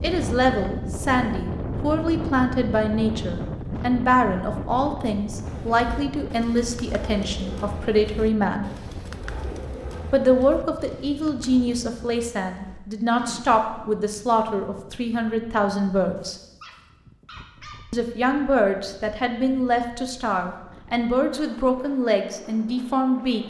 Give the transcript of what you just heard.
It is level, sandy, poorly planted by nature, and barren of all things likely to enlist the attention of predatory man. But the work of the evil genius of Laysan did not stop with the slaughter of 300,000 birds. Of young birds that had been left to starve, and birds with broken legs and deformed beak